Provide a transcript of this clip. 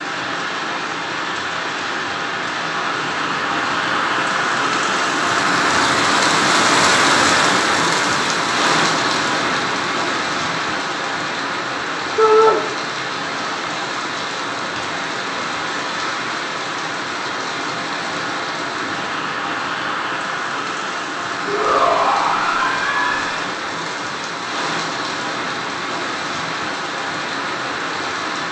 (no speech)